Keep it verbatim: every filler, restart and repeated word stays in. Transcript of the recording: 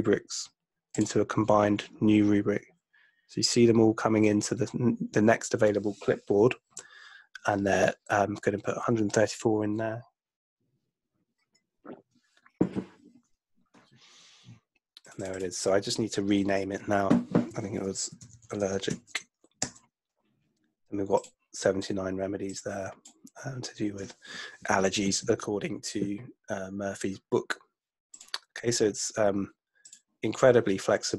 rubrics into a combined new rubric. So you see them all coming into the, the next available clipboard, and they're um, going to put one hundred thirty-four in there. And there it is. So I just need to rename it now. I think it was allergic. And we've got seventy-nine remedies there um, to do with allergies according to uh, Murphy's book. Okay, so it's um, incredibly flexible.